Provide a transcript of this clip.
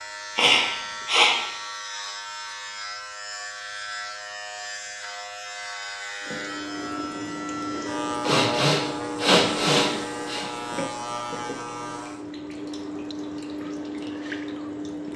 (no speech)